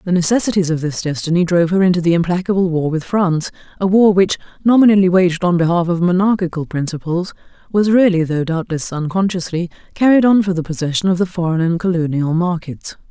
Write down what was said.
The necessities of this destiny drove her into the implacable war with France, a war which, nominally waged on behalf of monarchical principles, was really, though doubtless unconsciously, carried on for the possession of the foreign and colonial markets.